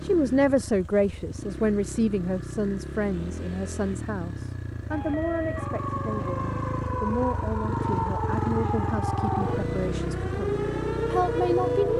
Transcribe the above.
She was never so gracious as when receiving her son's friends in her son's house, and the more unexpected they were, the more honour to her admirable housekeeping preparations could come. Help may not be